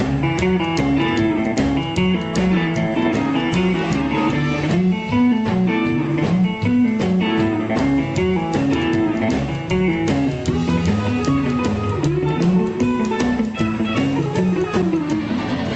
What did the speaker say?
(no speech)